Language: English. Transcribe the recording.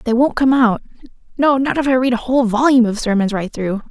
They won't come out. No, not if I read a whole volume of sermons right through.